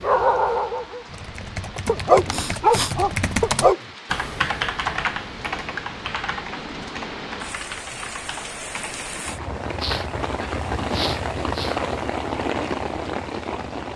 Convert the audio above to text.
(no speech)